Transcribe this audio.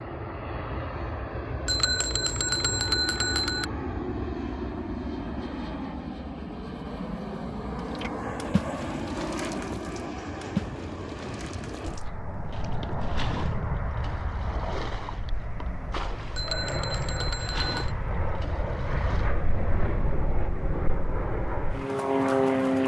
(no speech)